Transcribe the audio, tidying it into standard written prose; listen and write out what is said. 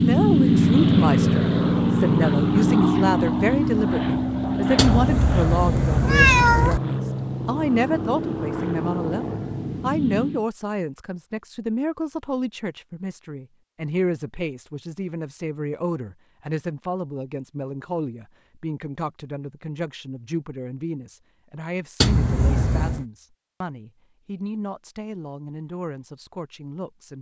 "They'll retreat, Maestro," said Nello, using his lather very deliberately, as if he wanted to prolong his operation to the utmost. "I never thought of placing them on a level. I know your science comes next to the miracles of Holy Church for mystery, and here is a paste which is even of savoury odour, and is infallible against melancholia, being concocted under the conjunction of Jupiter and Venus, and I have seen it allay spasms." Money, he need not stay long in endurance of scorching looks and